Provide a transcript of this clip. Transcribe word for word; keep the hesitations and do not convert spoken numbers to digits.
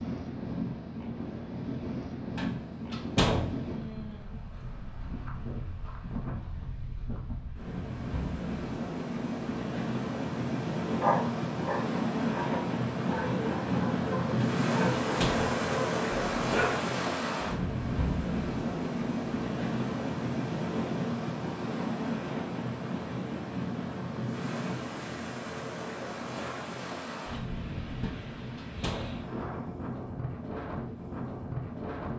Mm-hmm.